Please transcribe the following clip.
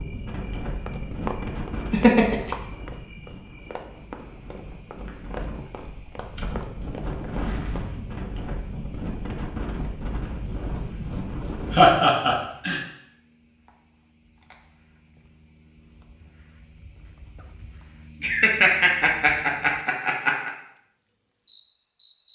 (no speech)